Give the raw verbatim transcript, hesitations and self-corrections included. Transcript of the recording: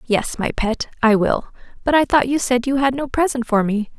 Yes, my pet, I will. But I thought you said you had no present for me.